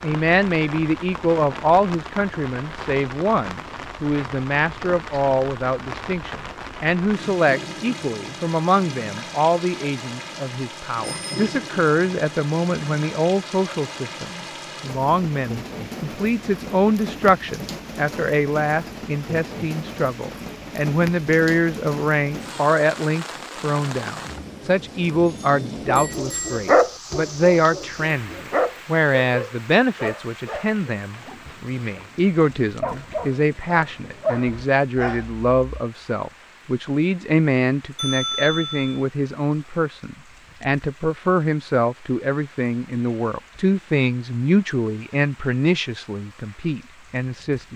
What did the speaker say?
A man may be the equal of all his countrymen save one, who is the master of all without distinction, and who selects equally from among them all the agents of his power. This occurs at the moment when the old social system, long menaced, completes its own destruction after a last intestine struggle, and when the barriers of rank are at length thrown down. Such evils are doubtless great, but they are transient, whereas the benefits which attend them remain. Egotism is a passionate and exaggerated love of self, which leads a man to connect everything with his own person, and to prefer himself to everything in the world. Two things mutually and perniciously compete and assist